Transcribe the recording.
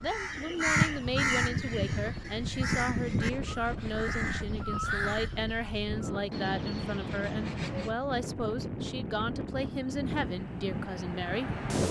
Then, one morning, the maid went in to wake her, and she saw her dear sharp nose and chin against the light, and her hands like that in front of her, and, well, I suppose she'd gone to play hymns in heaven, dear Cousin Mary.